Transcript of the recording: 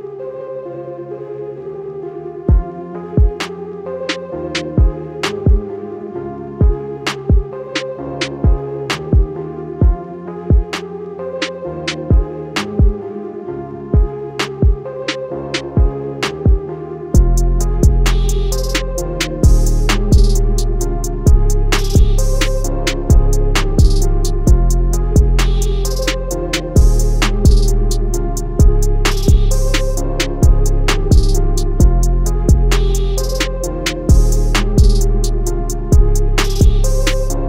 (no speech)